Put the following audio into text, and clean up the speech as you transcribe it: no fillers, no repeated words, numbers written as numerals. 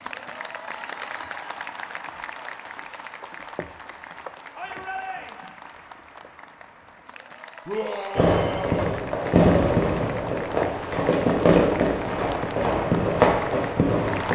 (no speech)